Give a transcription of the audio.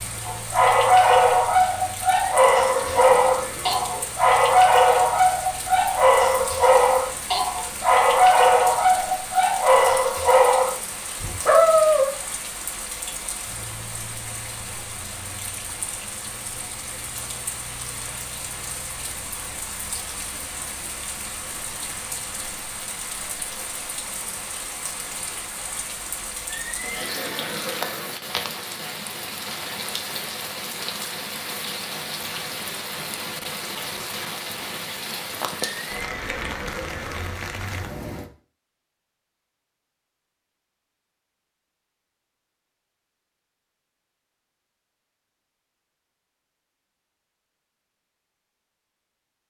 (no speech)